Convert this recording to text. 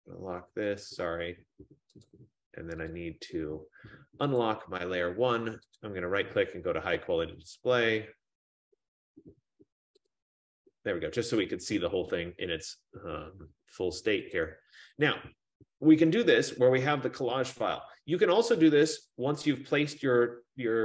lock this, sorry. And then I need to unlock my layer 1. I'm going to right click and go to high quality display. There we go, just so we could see the whole thing in its full state here. Now, we can do this where we have the collage file. You can also do this once you've placed your